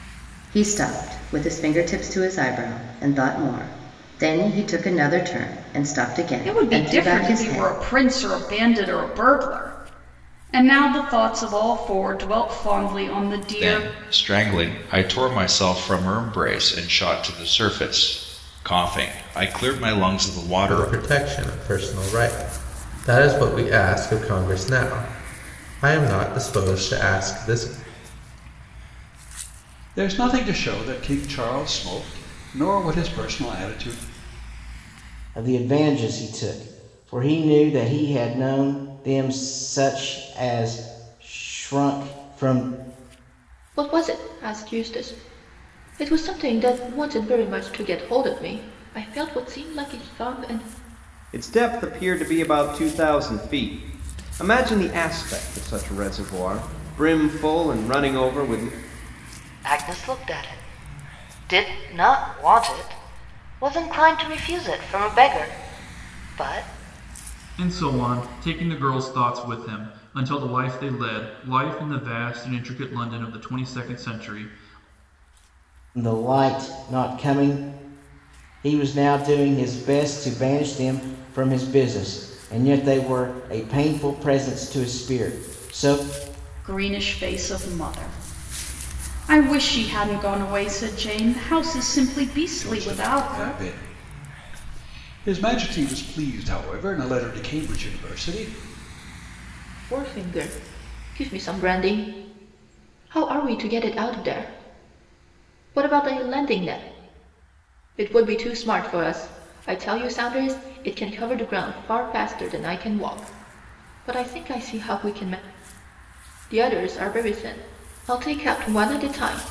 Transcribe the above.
He stopped, with his fingertips to his eyebrow, and thought more. Then he took another turn and stopped again. It would be different if he were a prince or a bandit or a burglar. And now the thoughts of all four dwelt fondly on the dear... Then, strangling, I tore myself from her embrace and shot to the surface. Coughing, I cleared my lungs of the water. For the protection of personal right. That is what we ask of Congress now. I am not disposed to ask this. There's nothing to show that King Charles smoked, nor what his personal attitude of the advantages he took, for he knew that he had known them such as shrunk from... What was it? Asked Eustace. It was something that wanted very much to get hold of me. I felt what seemed like a thumb and... Its depth appeared to be about 2,000 feet. Imagine the aspect of such a reservoir, brim full and running over with... Agnes looked at it. Did not want it. Was inclined to refuse it from a beggar. But... And so on, taking the girl's thoughts with him, until the life they led, life in the vast and intricate London of the 22nd century. The light not coming, he was now doing his best to banish them from his business, and yet they were a painful presence to his spirit. So... Greenish face of mother. I wish she hadn't gone away, said Jane. The house is simply beastly without her. His Majesty was pleased, however, in a letter to Cambridge University. Forefinger, give me some brandy. How are we to get it out of there? What about a landing net? It would be too smart for us. I tell you, Saunders, it can cover the ground far faster than I can walk. But I think I see how we can manage. The others are very thin. I'll take out one at a time.